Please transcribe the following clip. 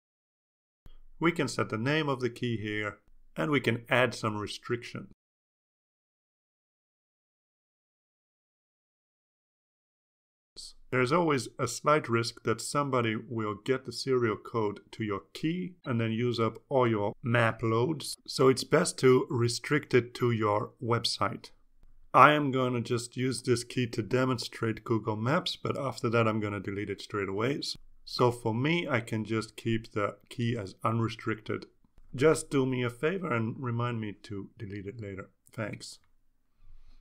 We can set the name of the key here, and we can add some restrictions. There's always a slight risk that somebody will get the serial code to your key and then use up all your map loads. So it's best to restrict it to your website. I am going to just use this key to demonstrate Google Maps, but after that I'm going to delete it straight away. So for me, I can just keep the key as unrestricted. Just do me a favor and remind me to delete it later. Thanks.